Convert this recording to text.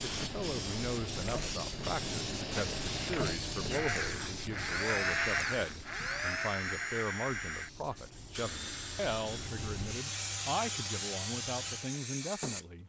It's a fellow who knows enough about practice to test his theories for blowholes and gives the world a step ahead and finds a fair margin of profit. Just... Well, Trigger admitted, I could get along without the things indefinitely.